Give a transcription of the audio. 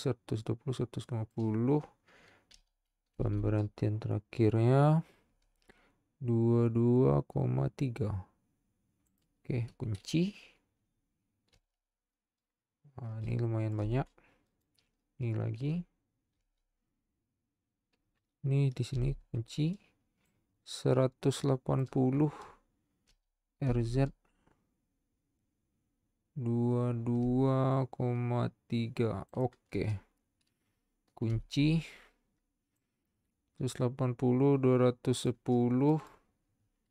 120, 150. Pemberhentian terakhirnya 22,3. Oke, kunci. Nah, ini lumayan banyak. Ini lagi. Ini di sini kunci 180 RZ 22,3. Oke. Kunci 180, 210